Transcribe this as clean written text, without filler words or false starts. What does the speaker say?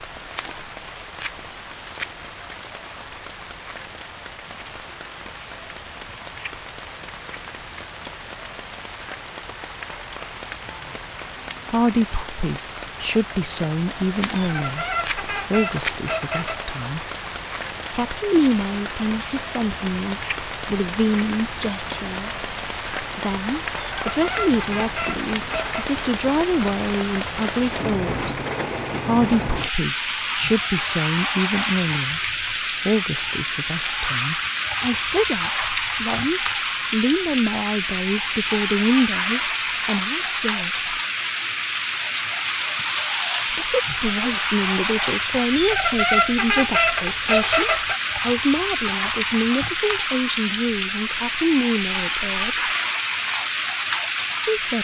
Hardy poppies should be sown even earlier. August is the best time. Captain Nemo finished his sentence with a vehement gesture. Then, addressing me directly, as if to drive away an ugly thought, hardy poppies should be sown even earlier. August is the best time. I stood up, went, leaned on my elbows before the window, and I said, "Is this brazen individual claiming to take us even to that location?" I was marveling at this magnificent ocean view when Captain Nemo appeared. He said